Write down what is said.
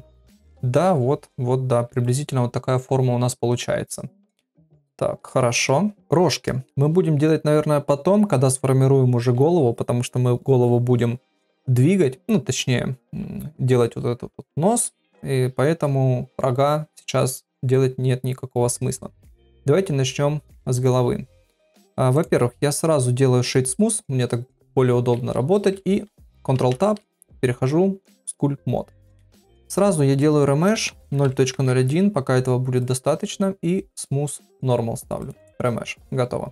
Да, вот, да, приблизительно вот такая форма у нас получается. Так, хорошо. Рожки мы будем делать, наверное, потом, когда сформируем уже голову, потому что мы голову будем двигать, ну, точнее, делать вот этот вот нос, и поэтому рога сейчас делать нет никакого смысла. Давайте начнем с головы. Во-первых, я сразу делаю Shade Smooth, мне так более удобно работать, и Ctrl-Tab, перехожу в Sculpt Mode. Сразу я делаю Remesh 0.01, пока этого будет достаточно, и Smooth Normal ставлю. Remesh, готово.